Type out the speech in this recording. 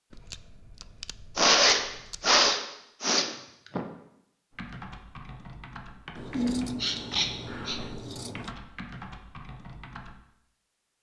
(no speech)